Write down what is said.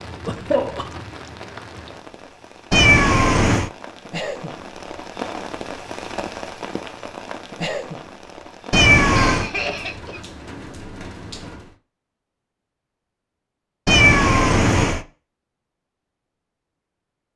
(no speech)